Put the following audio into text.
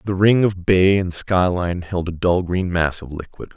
The ring of bay and skyline held a dull green mass of liquid.